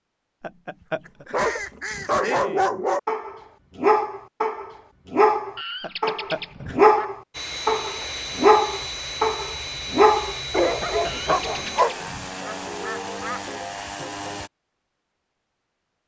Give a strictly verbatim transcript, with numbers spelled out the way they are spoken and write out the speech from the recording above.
Hey.